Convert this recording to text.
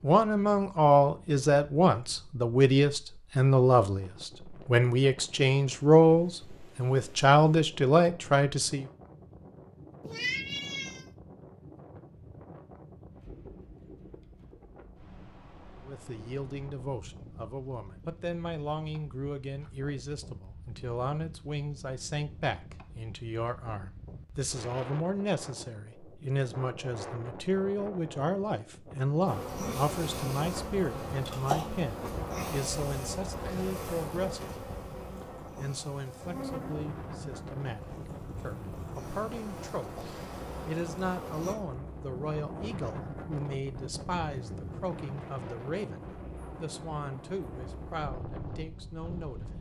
One among all is at once the wittiest and the loveliest. When we exchange roles, and with childish delight try to see with the yielding devotion of a woman. But then my longing grew again irresistible, until on its wings I sank back into your arm. This is all the more necessary, inasmuch as the material which our life and love offers to my spirit and to my pen is so incessantly progressive and so inflexibly systematic. A parting trope. It is not alone the royal eagle who may despise the croaking of the raven. The swan, too, is proud and takes no note of it.